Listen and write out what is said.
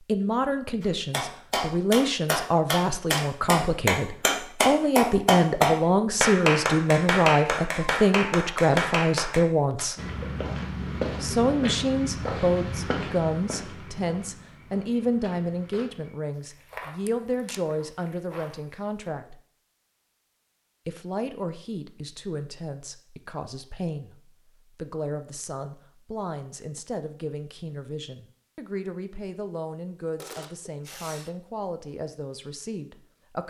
In modern conditions, the relations are vastly more complicated. Only at the end of a long series do men arrive at the thing which gratifies their wants. Sewing machines, boats, guns, tents, and even diamond engagement rings yield their joys under the renting contract. If light or heat is too intense, it causes pain. The glare of the sun blinds instead of giving keener vision. Agree to repay the loan in goods of the same kind and quality as those received. A